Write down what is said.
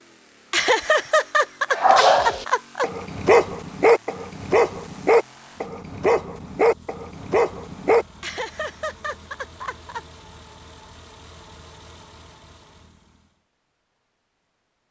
(no speech)